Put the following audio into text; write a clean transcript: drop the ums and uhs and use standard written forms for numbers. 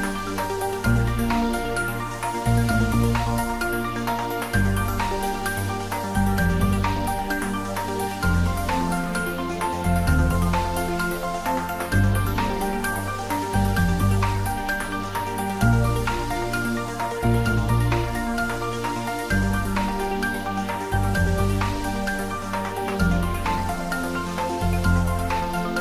(no speech)